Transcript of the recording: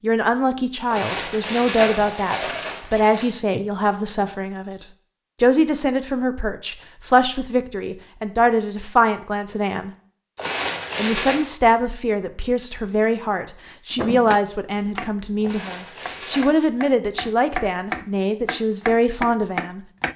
You're an unlucky child, there's no doubt about that. But as you say, you'll have the suffering of it." Josie descended from her perch, flushed with victory, and darted a defiant glance at Anne. In the sudden stab of fear that pierced her very heart, she realized what Anne had come to mean to her. She would have admitted that she liked Anne, nay, that she was very fond of Anne,